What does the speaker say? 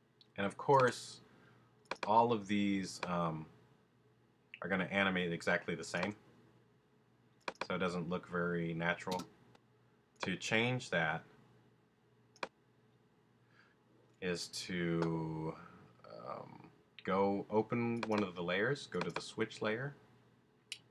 And of course, all of these are going to animate exactly the same, so it doesn't look very natural. To change that is to go open one of the layers, go to the switch layer,